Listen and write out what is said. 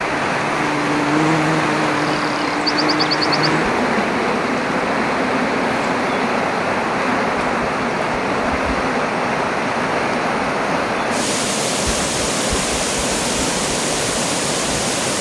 (no speech)